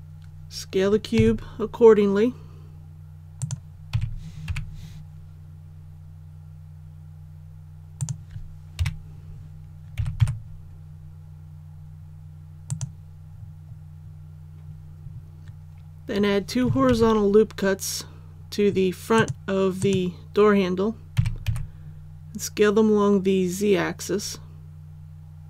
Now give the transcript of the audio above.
Scale the cube accordingly. Then add 2 horizontal loop cuts to the front of the door handle and scale them along the Z-axis.